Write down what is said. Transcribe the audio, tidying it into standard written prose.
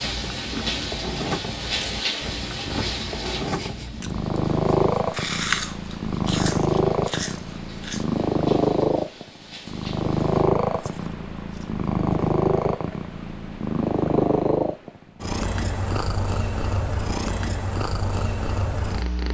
(no speech)